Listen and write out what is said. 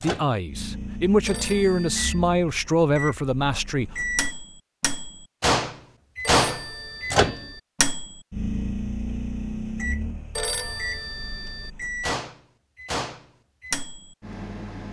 The eyes, in which a tear and a smile strove ever for the mastery.